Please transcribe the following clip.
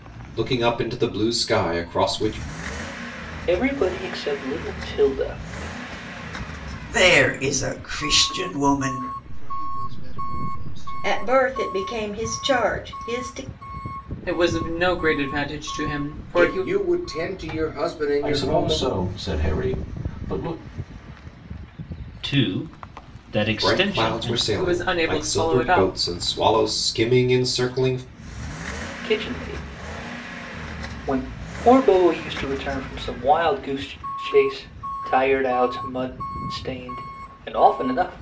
looking up into the blue sky across which... Everybody except little Tilda. There is a Christian woman. At birth it became his charge, It was of no great advantage to him, for you would tend to your husband and your home. I suppose so, said Harry. But look... 2. That extension... Bright clouds were sailing, was unable like to silver boats and swallows skimming and circling... Kitchen maid. When poor Beau used to return from some wild goose chase, tired out, mud-stained, and often enough